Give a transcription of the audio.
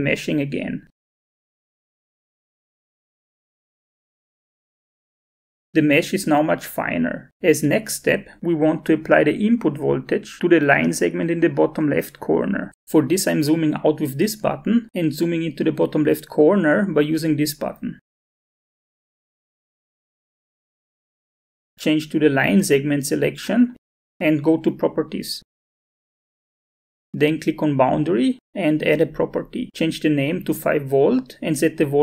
meshing again. The mesh is now much finer. As next step, we want to apply the input voltage to the line segment in the bottom left corner. For this I'm zooming out with this button and zooming into the bottom left corner by using this button. Change to the line segment selection and go to Properties. Then click on Boundary and add a property. Change the name to 5 volt and set the voltage